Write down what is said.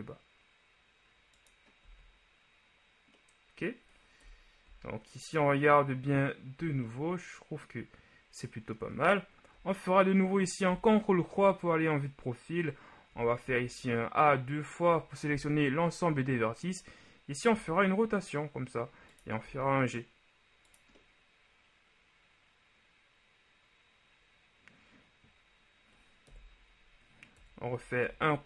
bas. Ok. Donc ici on regarde bien de nouveau, je trouve que c'est plutôt pas mal. On fera de nouveau ici un CTRL-croix pour aller en vue de profil. On va faire ici un A 2 fois pour sélectionner l'ensemble des vertices. Ici on fera une rotation comme ça et on fera un G. On refait un